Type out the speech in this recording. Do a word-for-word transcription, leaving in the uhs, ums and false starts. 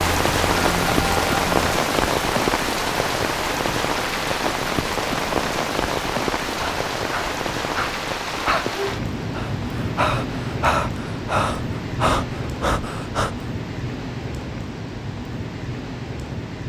(no speech)